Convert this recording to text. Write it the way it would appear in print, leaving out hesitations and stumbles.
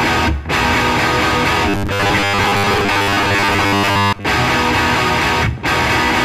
(no speech)